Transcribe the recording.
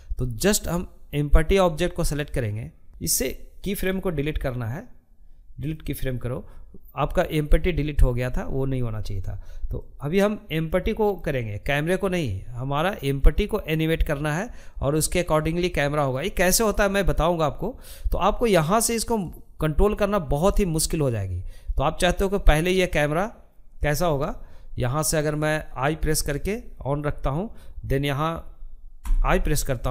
तो जस्ट हम empty object को सेलेक्ट करेंगे, इससे की फ्रेम को डिलीट करना है, डिलीट की फ्रेम करो। आपका एम्पटी डिलीट हो गया था, वो नहीं होना चाहिए था। तो अभी हम एम्पटी को करेंगे, कैमरे को नहीं, हमारा एम्पटी को एनिमेट करना है और उसके अकॉर्डिंगली कैमरा होगा। ये कैसे होता है मैं बताऊंगा आपको। तो आपको यहाँ से इसको कंट्रोल करना बहुत ही मुश्किल हो जाएगी। तो आप चाहते हो कि पहले ये कैमरा कैसा होगा, यहाँ से अगर मैं आई प्रेस करके ऑन रखता हूँ, देन यहाँ आई प्रेस करता हूँ,